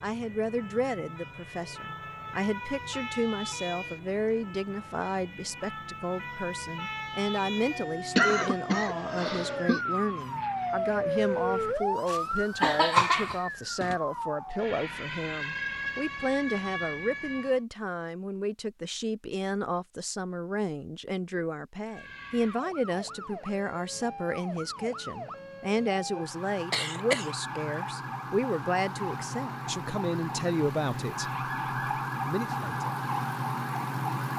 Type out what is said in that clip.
I had rather dreaded the professor. I had pictured to myself a very dignified, bespectacled person, and I mentally stood in awe of his great learning. I got him off poor old Pinto and took off the saddle for a pillow for him. We planned to have a ripping good time when we took the sheep in off the summer range and drew our pay. He invited us to prepare our supper in his kitchen, and as it was late and wood was scarce, we were glad to accept. I shall come in and tell you about it. Minutes later.